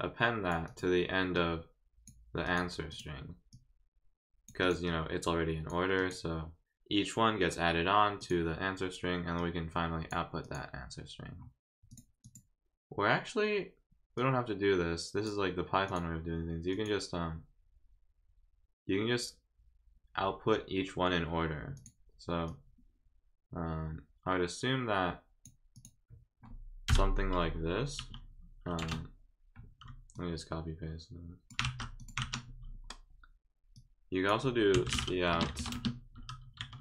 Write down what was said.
append that to the end of the answer string, because, you know, it's already in order, so each one gets added on to the answer string, and then we can finally output that answer string. We don't have to do this. This is like the Python way of doing things. You can just output each one in order. So I would assume that something like this. Let me just copy paste this. You can also do cout